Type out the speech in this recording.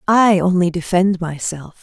I only defend myself.